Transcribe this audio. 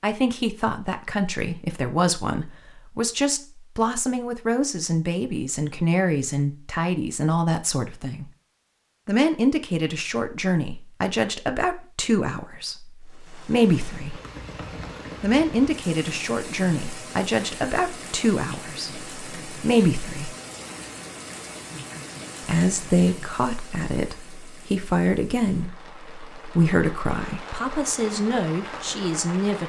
I think he thought that country, if there was one, was just blossoming with roses and babies and canaries and tidies and all that sort of thing. The man indicated a short journey. I judged about 2 hours. Maybe 3. The man indicated a short journey. I judged about 2 hours. Maybe 3. As they caught at it, he fired again. We heard a cry. Papa says no, she is never